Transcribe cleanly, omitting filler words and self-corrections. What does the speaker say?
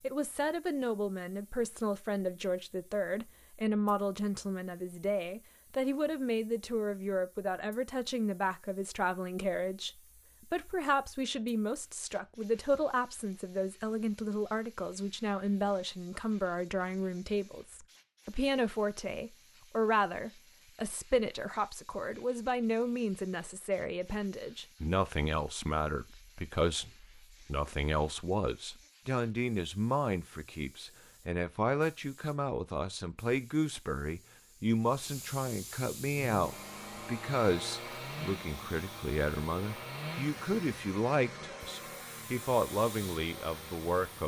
It was said of a nobleman, a personal friend of George III, and a model gentleman of his day, that he would have made the tour of Europe without ever touching the back of his travelling carriage. But perhaps we should be most struck with the total absence of those elegant little articles which now embellish and encumber our drawing-room tables. A pianoforte, or rather, a spinet or harpsichord, was by no means a necessary appendage. Nothing else mattered, because nothing else was. Dundee is mine for keeps, and if I let you come out with us and play gooseberry, you mustn't try and cut me out, because, looking critically at her mother, you could if you liked. He thought lovingly of the work of